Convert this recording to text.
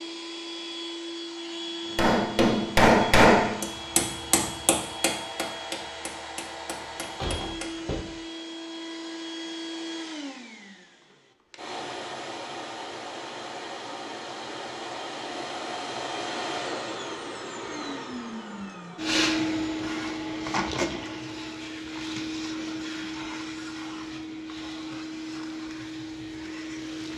(no speech)